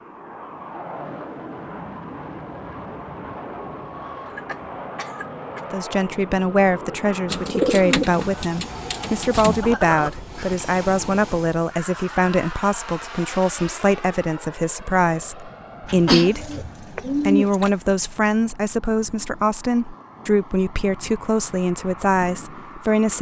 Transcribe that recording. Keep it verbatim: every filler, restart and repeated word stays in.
Those gentry been aware of the treasures which he carried about with him? Mister Balderby bowed, but his eyebrows went up a little, as if he found it impossible to control some slight evidence of his surprise. Indeed? And you were one of those friends, I suppose, Mister Austen? Droop when you peer too closely into its eyes, for in a